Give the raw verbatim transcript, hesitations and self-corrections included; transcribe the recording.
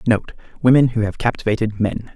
Note: women who have captivated men.